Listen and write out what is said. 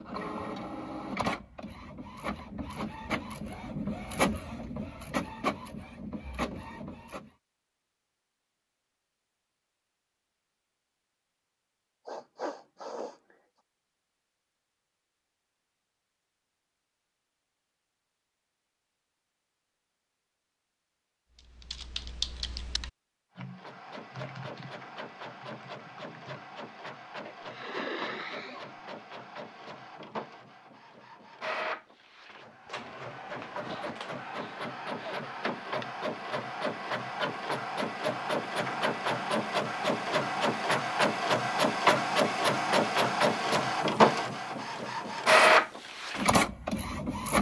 (no speech)